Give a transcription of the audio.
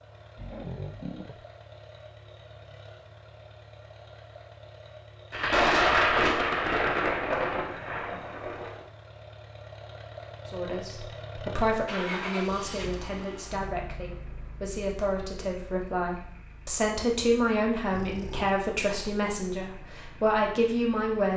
Orders. A private room and your master's attendants directly, was the authoritative reply. Send her to my own home in the care of a trusty messenger, where I give you my word